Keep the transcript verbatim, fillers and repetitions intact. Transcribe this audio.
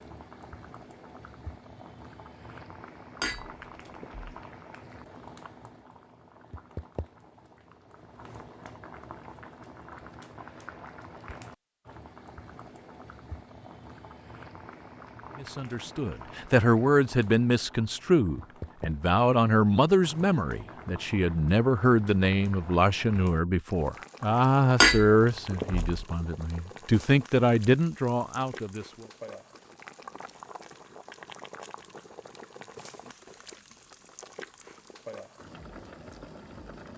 Misunderstood, that her words had been misconstrued, and vowed on her mother's memory that she had never heard the name of Lacheneur before. "Ah, sir," said he, despondently, "to think that I didn't draw out of this work."